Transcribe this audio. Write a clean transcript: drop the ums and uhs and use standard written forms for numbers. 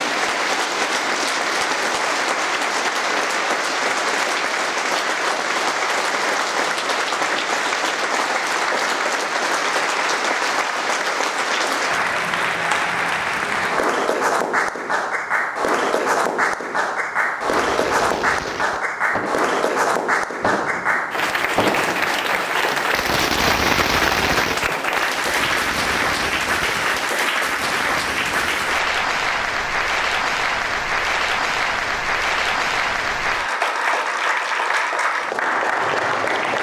(no speech)